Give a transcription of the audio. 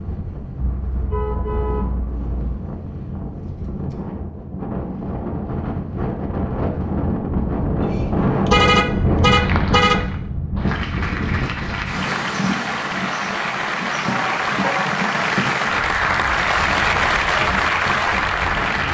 (no speech)